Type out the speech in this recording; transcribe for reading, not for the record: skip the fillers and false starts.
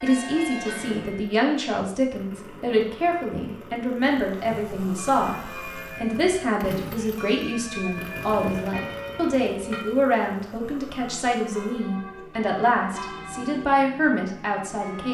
It is easy to see that the young Charles Dickens noted carefully and remembered everything he saw, and this habit was of great use to him all his life. For days he flew around hoping to catch sight of Zélie, and at last, seated by a hermit outside a cave,